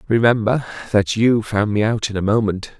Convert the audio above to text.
Remember that you found me out in a moment.